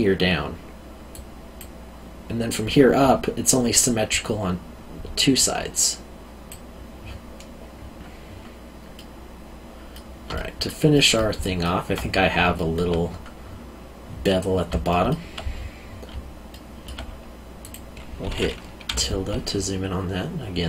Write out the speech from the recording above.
ear down. And then from here up, it's only symmetrical on 2 sides. Alright, to finish our thing off, I think I have a little bevel at the bottom. We'll hit tilde to zoom in on that. Again,